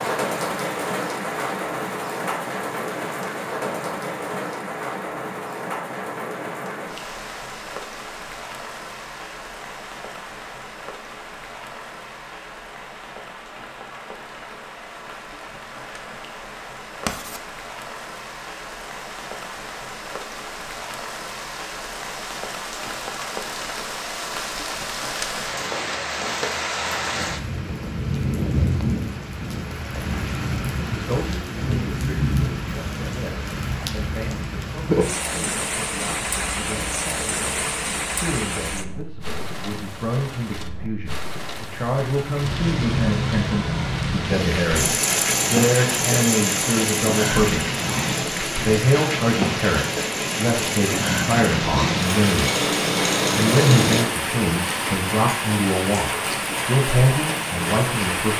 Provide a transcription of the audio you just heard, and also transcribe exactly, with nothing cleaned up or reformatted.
Will come soon Lieutenant Kenton, he said to Harry. Their enemies serve a double purpose. They hail Sergeant Terrett, left they can fire upon in the wind. And when he went to change, they dropped into a walk, still panting and wiping the first